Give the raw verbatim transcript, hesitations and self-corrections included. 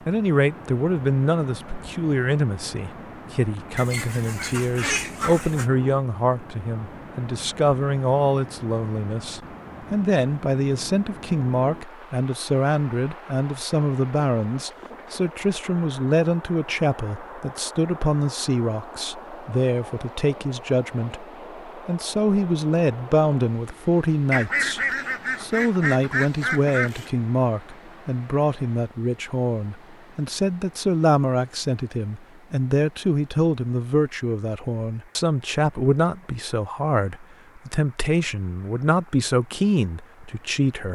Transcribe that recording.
At any rate, there would have been none of this peculiar intimacy. Kitty coming to him in tears, opening her young heart to him, and discovering all its loneliness. And then, by the assent of King Mark, and of Sir Andred, and of some of the barons, Sir Tristram was led unto a chapel that stood upon the sea rocks, there for to take his judgment. And so he was led bounden with forty knights. So the knight went his way unto King Mark, and brought him that rich horn, and said that Sir Lamorak sent it him, and thereto he told him the virtue of that horn. Some chapel would not be so hard, the temptation would not be so keen to cheat her.